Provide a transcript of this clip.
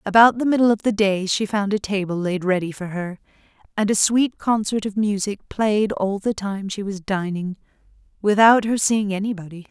About the middle of the day she found a table laid ready for her, and a sweet concert of music played all the time she was dining, without her seeing anybody.